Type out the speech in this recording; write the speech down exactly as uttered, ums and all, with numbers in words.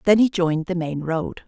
Then he joined the main road.